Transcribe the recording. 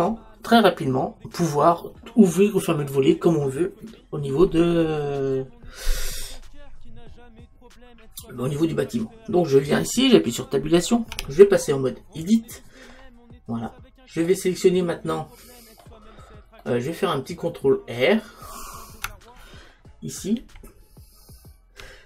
très rapidement pouvoir ouvrir ou fermer le volet comme on veut au niveau du bâtiment. Donc je viens ici, j'appuie sur tabulation, je vais passer en mode edit. Voilà, je vais sélectionner maintenant, je vais faire un petit CTRL R ici.